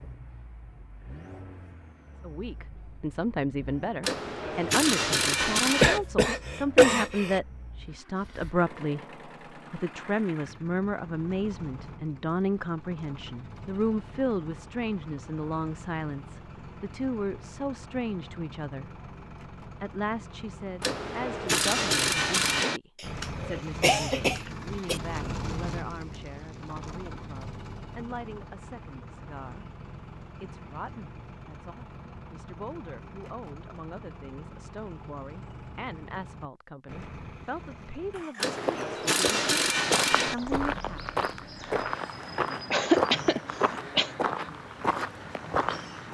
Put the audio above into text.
A week, and sometimes even better. An Undertaker sat on the council. Something happened that... She stopped abruptly, with a tremulous murmur of amazement and dawning comprehension. The room filled with strangeness in the long silence. The two were so strange to each other. At last she said, "As to the government of this city," said Mr. Weaver, leaning back in the leather armchair at the Mausoleum Club and lighting a second cigar. "It's rotten, that's all. Mr. Boulder, who owned, among other things, a stone quarry and an asphalt company, felt that the paving of the streets was something that happened.